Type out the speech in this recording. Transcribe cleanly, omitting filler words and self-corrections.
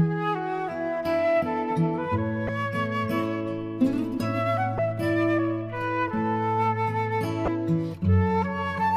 (no speech)